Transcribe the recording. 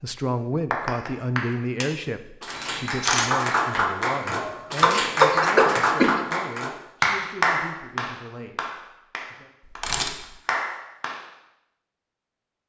A strong wind caught the ungainly airship. She dipped her nose into the water, and as the water swept forward, she was driven deeper into the lake.